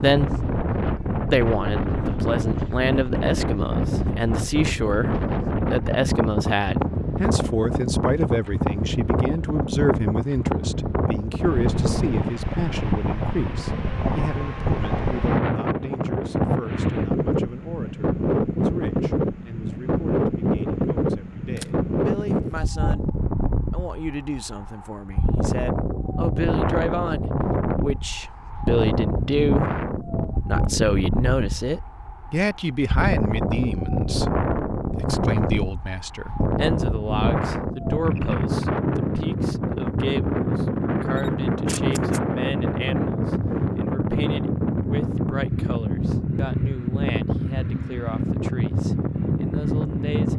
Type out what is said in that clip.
Then they wanted the pleasant land of the Eskimos and the seashore that the Eskimos had. Henceforth, in spite of everything, she began to observe him with interest, being curious to see if his passion would increase. He had an opponent who, though not dangerous at first and not much of an orator, was rich and was reported to be gaining votes every day. "Billy, my son, I want you to do something for me," he said. "Oh, Billy, drive on," which Billy didn't do. Not so you'd notice it. "Get ye behind me, demons," exclaimed the old master. Ends of the logs, the doorposts, the peaks of gables, carved into shapes of men and animals, and were painted with bright colors. Got new land, he had to clear off the trees. In those olden days,